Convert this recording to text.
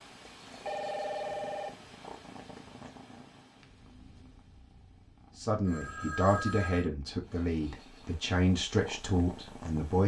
Suddenly, he darted ahead and took the lead. The chain stretched taut, and the boy